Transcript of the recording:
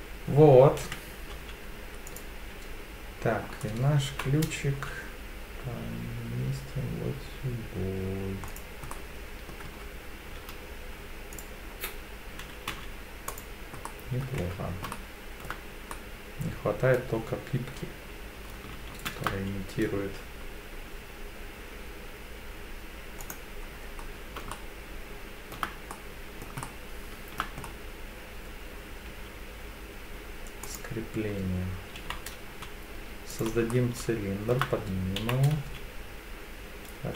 Вот. Так, и наш ключик поместим вот сюда. Неплохо. Не хватает только пипки, которая имитирует. Крепление. Создадим цилиндр, поднимем его. Так,